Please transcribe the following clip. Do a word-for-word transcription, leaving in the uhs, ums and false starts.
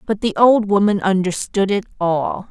But the old woman understood it all.